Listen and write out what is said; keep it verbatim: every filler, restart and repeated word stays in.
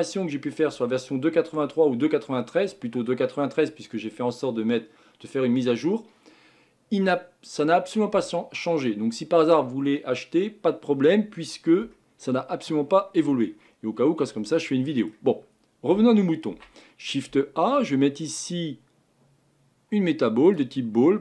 que j'ai pu faire sur la version deux point quatre-vingt-trois ou deux point quatre-vingt-treize, plutôt deux point quatre-vingt-treize puisque j'ai fait en sorte de, mettre, de faire une mise à jour, il n'a, ça n'a absolument pas changé. Donc si par hasard vous voulez acheter, pas de problème puisque ça n'a absolument pas évolué. Et au cas où, quand c'est comme ça, je fais une vidéo. Bon, revenons à nos moutons. Shift A, je vais mettre ici une métaball de type ball.